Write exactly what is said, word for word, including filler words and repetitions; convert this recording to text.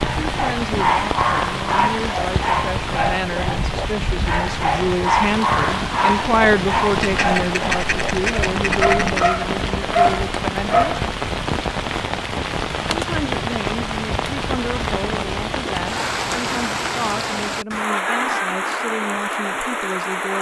Friends who moved like professional mannered and suspicious of Mister Julius Hanford, inquired before taking their departure too whether he believed Elizabeth was really behind her. Sometimes it rains and they creep under a boat or walk a back. Sometimes it's dark and they get among the gas lights sitting watching the people as they go